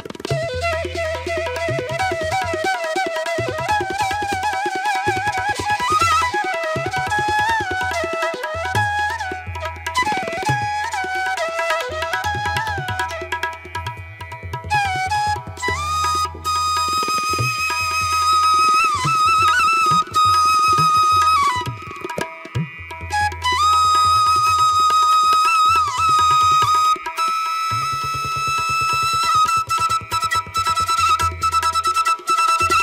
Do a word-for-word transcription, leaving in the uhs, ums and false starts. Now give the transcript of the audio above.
(no speech)